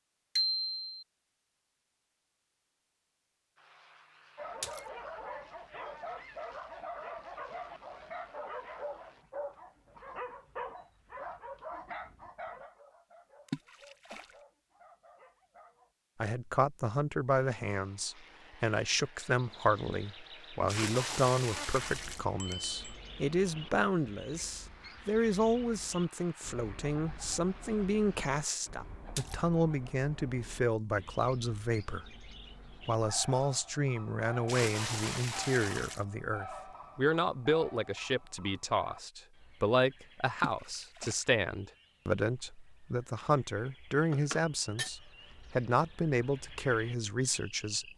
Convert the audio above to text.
I had caught the hunter by the hands, and I shook them heartily, while he looked on with perfect calmness. It is boundless. There is always something floating, something being cast up. The tunnel began to be filled by clouds of vapor, while a small stream ran away into the interior of the earth. We are not built like a ship to be tossed, but like a house to stand. Evident that the hunter, during his absence, had not been able to carry his researches